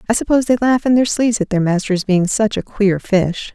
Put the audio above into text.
I suppose they laugh in their sleeves at their masters being such a queer fish.